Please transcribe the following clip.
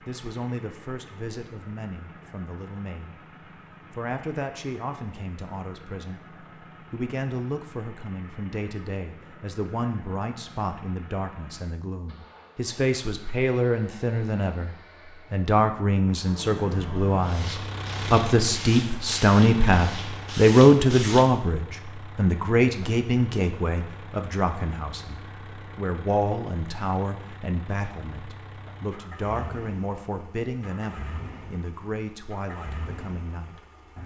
This was only the first visit of many from the little maid, for after that she often came to Otto's prison, who began to look for her coming from day to day as the one bright spot in the darkness and the gloom. His face was paler and thinner than ever, and dark rings encircled his blue eyes. Up the steep, stony path they rode to the drawbridge and the great gaping gateway of Drachenhausen, where wall and tower and battlement looked darker and more forbidding than ever in the gray twilight of the coming night.